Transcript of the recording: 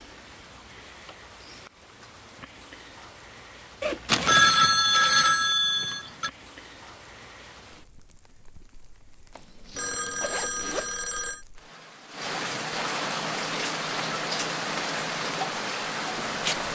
(no speech)